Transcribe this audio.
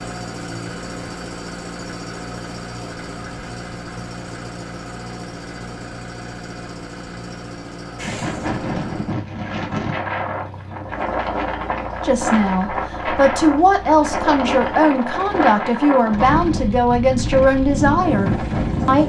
Just now, but to what else comes your own conduct if you are bound to go against your own desire? I